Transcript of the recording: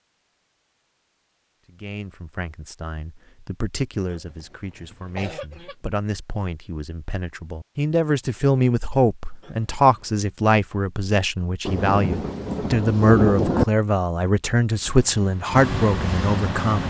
to gain from Frankenstein the particulars of his creature's formation, but on this point he was impenetrable. He endeavors to fill me with hope, and talks as if life were a possession which he valued. After the murder of Clerval, I returned to Switzerland heartbroken and overcome.